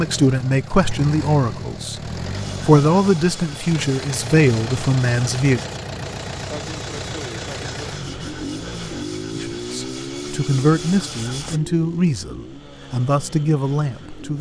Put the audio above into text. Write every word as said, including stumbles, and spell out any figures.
A student may question the oracles, for though the distant future is veiled from man's view, to convert mystery into reason, and thus to give a lamp